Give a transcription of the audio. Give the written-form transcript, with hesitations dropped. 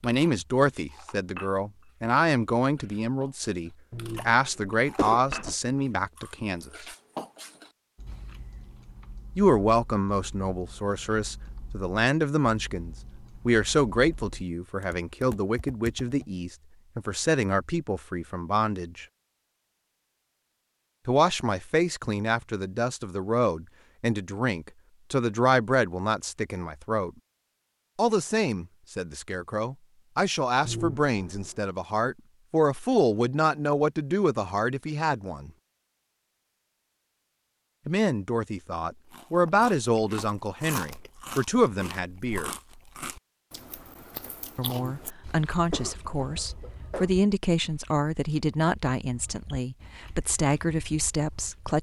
"My name is Dorothy," said the girl, "and I am going to the Emerald City to ask the Great Oz to send me back to Kansas." "You are welcome, most noble sorceress, to the land of the Munchkins. We are so grateful to you for having killed the Wicked Witch of the East and for setting our people free from bondage." "To wash my face clean after the dust of the road, and to drink, so the dry bread will not stick in my throat." "All the same," said the Scarecrow, "I shall ask for brains instead of a heart, for a fool would not know what to do with a heart if he had one." The men, Dorothy thought, were about as old as Uncle Henry, for 2 of them had beard. Or more, unconscious of course, for the indications are that he did not die instantly, but staggered a few steps, clutching